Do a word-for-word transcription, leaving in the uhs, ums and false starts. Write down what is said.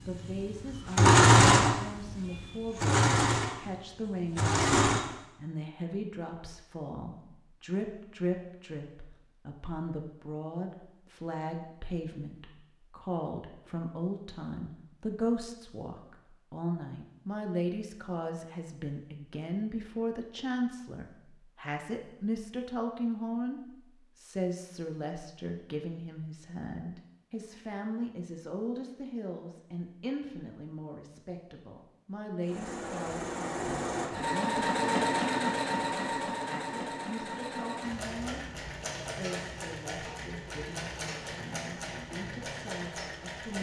The vases on the platforms in the foreground catch the raindrops, and the heavy drops fall, drip, drip, drip, upon the broad, flagged pavement, called from old time the Ghost's Walk, all night. My lady's cause has been again before the Chancellor. Has it, Mister Tulkinghorn? Says Sir Leicester, giving him his hand. His family is as old as the hills and infinitely more respectable. My lady's cause Mister Tulkinghorn, says Sir Leicester, giving him his hand, and took sight of